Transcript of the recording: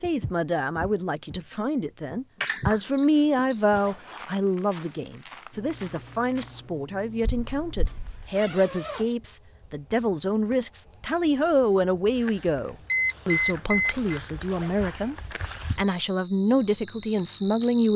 "Faith, madame, I would like you to find it then. As for me, I vow I love the game, for this is the finest sport I have yet encountered. Hairbreadth escapes, the devil's own risks, tally-ho, and away we go." "So punctilious as you Americans, and I shall have no difficulty in smuggling you